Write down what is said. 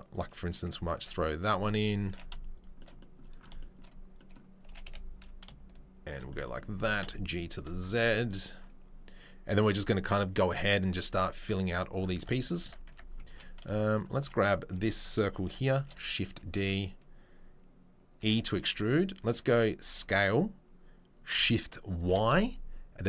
Like for instance, we might just throw that one in. And we'll go like that, G to the Z. And then we're just going to kind of go ahead and just start filling out all these pieces. Let's grab this circle here, Shift D, E to extrude. Let's go Scale, Shift Y.